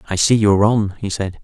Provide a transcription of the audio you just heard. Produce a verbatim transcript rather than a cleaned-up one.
"I see you're on," he said.